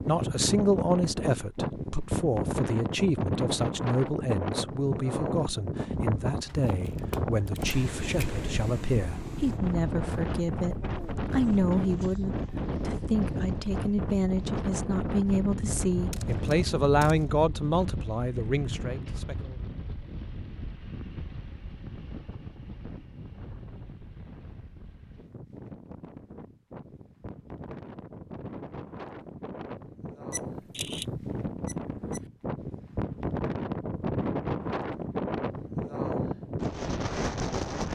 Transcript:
Not a single honest effort put forth for the achievement of such noble ends will be forgotten in that day when the chief shepherd shall appear. He'd never forgive it. I know he wouldn't. To think I'd taken advantage of his not being able to see. In place of allowing God to multiply the ring-straked speckled...